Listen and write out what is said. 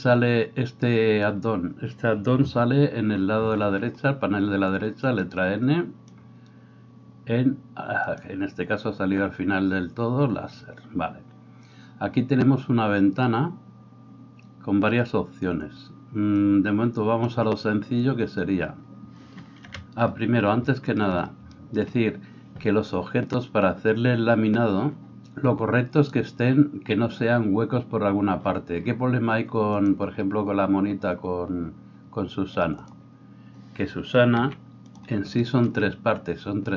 sale este addon. Este addon sale en el lado de la derecha, el panel de la derecha, letra N. En este caso ha salido al final del todo láser. Vale. Aquí tenemos una ventana con varias opciones. De momento vamos a lo sencillo, que sería primero, antes que nada, decir que los objetos, para hacerle el laminado, lo correcto es que no sean huecos por alguna parte. ¿Qué problema hay con, por ejemplo, con la monita con Susana? Que Susana en sí son tres partes, son tres